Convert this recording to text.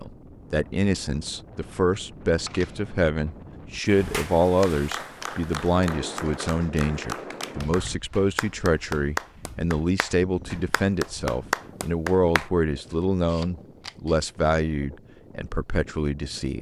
that innocence, the first best gift of heaven, should, of all others, be the blindest to its own danger, the most exposed to treachery, and the least able to defend itself in a world where it is little known, less valued, and perpetually deceived.